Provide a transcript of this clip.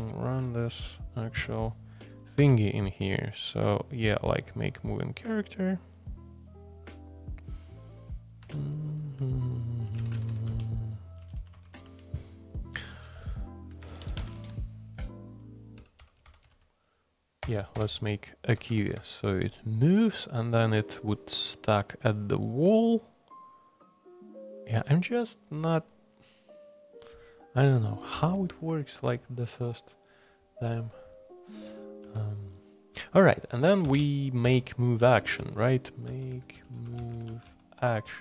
run this actual thingy in here. So yeah, like make moving character. Yeah, let's make a key so it moves and then it would stack at the wall. Yeah, I'm just not... I don't know how it works like the first time. Alright, and then we make move action, right? Make move action.